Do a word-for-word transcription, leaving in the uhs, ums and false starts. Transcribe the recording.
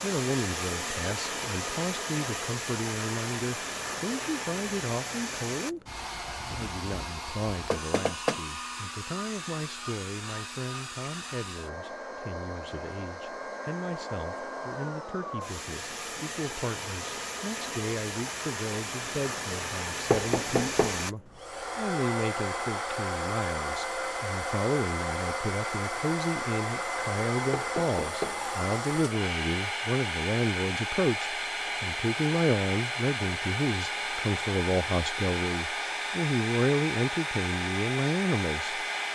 When a woman wore a task and tossed me the comforting reminder, "Don't you find it awfully cold?" I did not reply to the last two. At the time of my story, my friend Tom Edwards, ten years of age, and myself were in the turkey business, equal partners. Next day I reached the village of Bedford by seven p m, only making fourteen miles. On the following night I put up in a cozy inn at Cuyahoga Falls. While deliberating, one of the landlords approached, and taking my arm, led me to his comfortable hostelry, where he royally entertained me and my animals.